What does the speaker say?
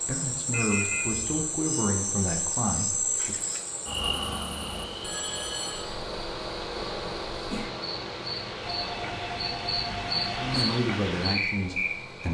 Barrett's nerves were still quivering from that cry. Motivated actions